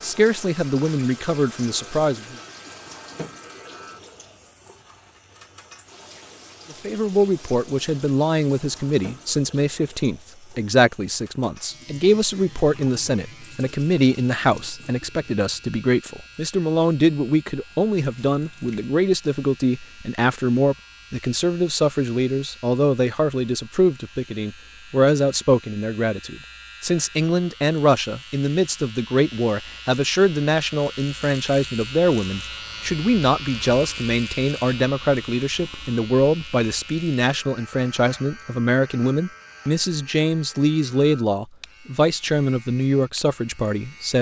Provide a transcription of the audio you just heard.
Scarcely had the women recovered from the surprise of the favourable report which had been lying with his committee since May 15th, exactly 6 months. It gave us a report in the Senate and a committee in the House and expected us to be grateful. Mr. Malone did what we could only have done with the greatest difficulty, and after more, the conservative suffrage leaders, although they heartily disapproved of picketing, were as outspoken in their gratitude. Since England and Russia, in the midst of the Great War, have assured the national enfranchisement of their women, should we not be jealous to maintain our democratic leadership in the world by the speedy national enfranchisement of American women? Mrs. James Lees Laidlaw, vice chairman of the New York Suffrage Party, said,